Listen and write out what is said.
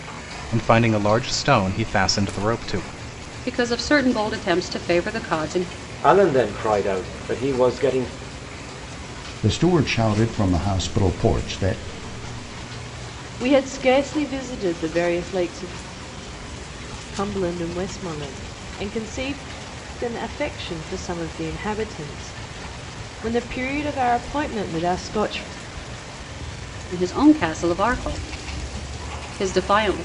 and finding a large stone he fastened the rope to it. Because of certain bold attempts to favour the gods. Alan then cried out that he was getting... The steward shouted from the hospital porch that we had scarcely visited the various lakes of Cumberland and Westmoreland and conceived an affection for some of the inhabitants, when the period of our appointment with our Scotch in his own castle of Arkle, his defiant